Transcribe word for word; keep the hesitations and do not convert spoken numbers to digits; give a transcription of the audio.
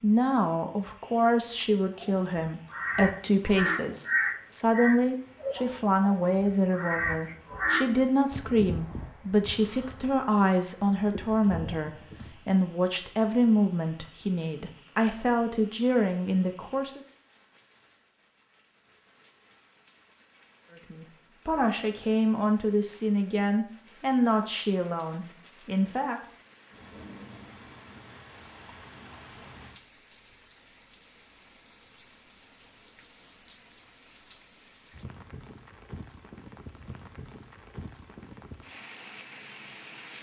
Now, of course, she would kill him at two paces. Suddenly, she flung away the revolver. She did not scream, but she fixed her eyes on her tormentor and watched every movement he made. I fell to jeering in the coarsest. Parasha came onto the scene again, and not she alone. In fact,